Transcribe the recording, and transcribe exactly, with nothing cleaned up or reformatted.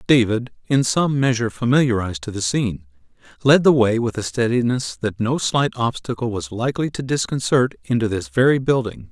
David, in some measure familiarized to the scene, led the way with a steadiness that no slight obstacle was likely to disconcert into this very building.